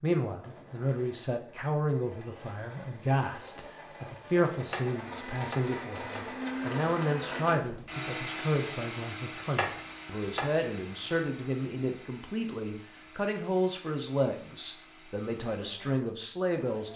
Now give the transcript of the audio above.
Meanwhile, the notary sat cowering over the fire, aghast at the fearful scene that was passing before him, and now and then striving to keep up his courage by a glass of tonic over his head and inserting him in it completely, cutting holes for his legs. Then they tied a string of sleigh bells